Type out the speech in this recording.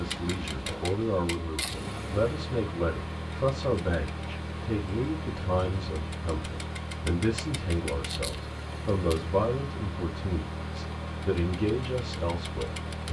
leisure to order our removal. Let us make ready, truss our baggage, take leave to times of comfort, and disentangle ourselves from those violent importunities that engage us elsewhere.